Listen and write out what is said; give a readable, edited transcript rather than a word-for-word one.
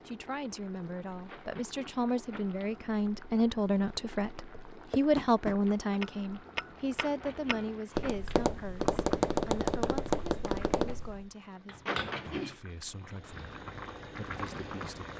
She tried to remember it all, but Mr. Chalmers had been very kind and had told her not to fret. He would help her when the time came. He said that the money was his, not hers, and that for once in his life he was going to have his way. I always fear so dreadfully that it is the beast of